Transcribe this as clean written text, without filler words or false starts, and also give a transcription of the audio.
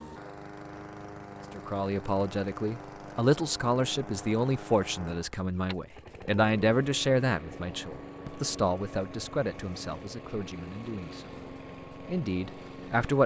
Mr. Crawley apologetically. "A little scholarship is the only fortune that has come in my way, and I endeavored to share that with my children." The stall without discredit to himself as a clergyman in doing so. Indeed, after what